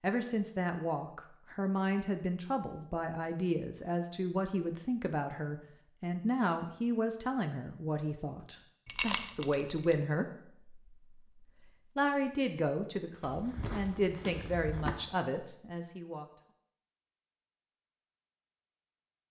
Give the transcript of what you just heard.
Ever since that walk her mind had been troubled by ideas as to what he would think about her, and now he was telling her what he thought. That's the way to win her. Larry did go to the club, and did think very much of it as he walked home.